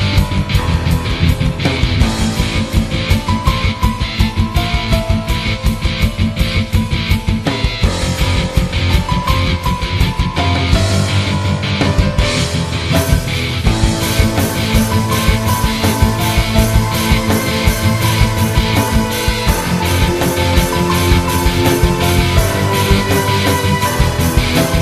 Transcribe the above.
(no speech)